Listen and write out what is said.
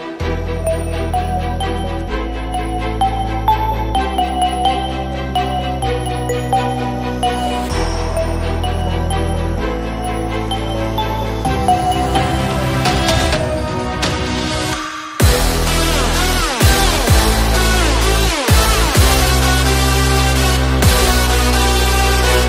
(no speech)